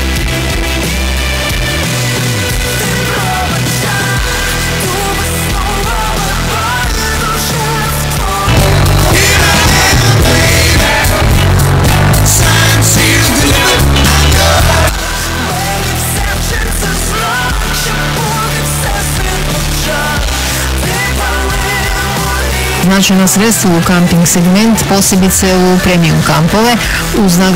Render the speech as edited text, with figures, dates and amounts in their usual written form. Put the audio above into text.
Značajna sredstva u kamping segment, posebice u premium kampove, uz